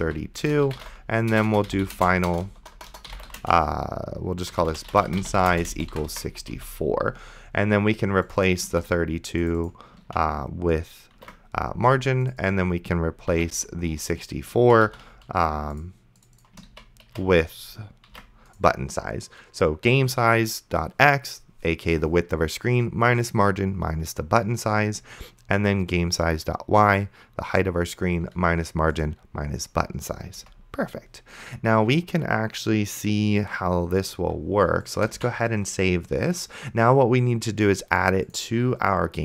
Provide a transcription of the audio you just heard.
32, and then we'll do final. We'll just call this button size equals 64, and then we can replace the 32 with margin, and then we can replace the 64 with button size. So game size dot x, aka the width of our screen, minus margin minus the button size, and then game size dot y, the height of our screen, minus margin minus button size. Perfect. Now we can actually see how this will work. So let's go ahead and save this. Now what we need to do is add it to our game